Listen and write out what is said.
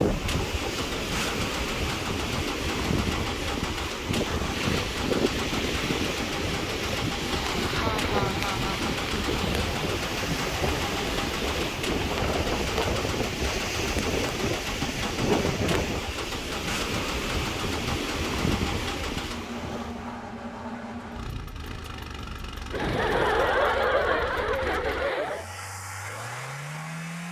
(no speech)